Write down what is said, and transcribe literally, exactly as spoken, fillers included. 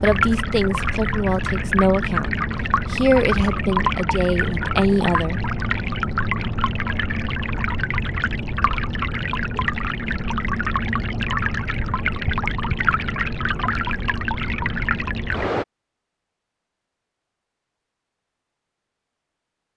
but of these things Clerkenwell takes no account. Here it had been a day like any other.